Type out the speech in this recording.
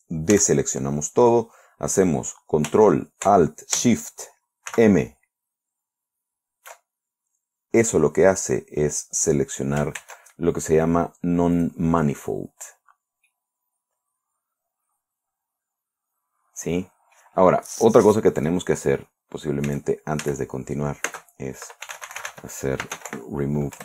deseleccionamos todo, hacemos Control, Alt, Shift, M. Eso lo que hace es seleccionar lo que se llama Non-Manifold. ¿Sí? Ahora, otra cosa que tenemos que hacer posiblemente antes de continuar es hacer Remove